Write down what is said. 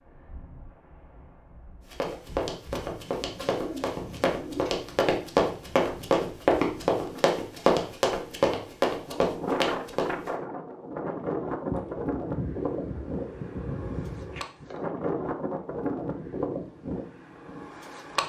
(no speech)